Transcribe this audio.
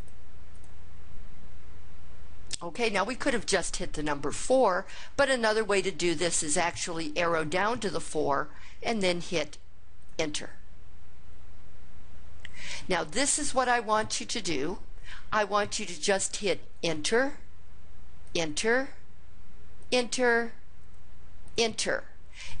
Okay, now we could have just hit the number 4, but another way to do this is actually arrow down to the 4 and then hit enter. Now this is what I want you to do. I want you to just hit enter, enter, enter, enter.